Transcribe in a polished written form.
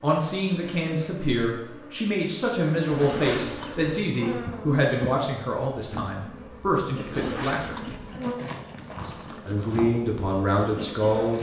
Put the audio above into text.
On seeing the can disappear, she made such a miserable face that Zizi, who had been watching her all this time, burst into fits of laughter. And gleamed upon rounded skulls